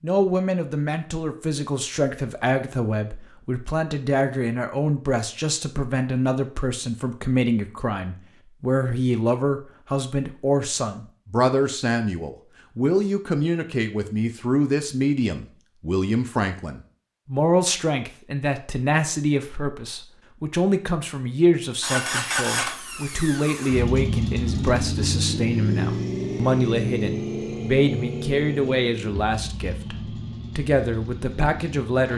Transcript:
No women of the mental or physical strength of Agatha Webb would plant a dagger in her own breast just to prevent another person from committing a crime, were he a lover, husband, or son. Brother Samuel, will you communicate with me through this medium? William Franklin. Moral strength and that tenacity of purpose, which only comes from years of self-control, were too lately awakened in his breast to sustain him now. Manula hidden, bade me carried away as her last gift, together with the package of letters